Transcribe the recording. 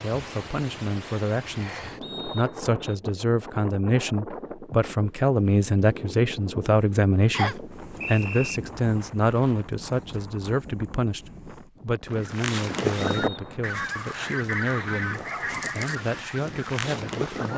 jailed for punishment for their actions, not such as deserve condemnation, but from calumnies and accusations without examination. And this extends not only to such as deserve to be punished, but to as many as they are able to kill, that she was a married woman, and that she ought to cohabit with her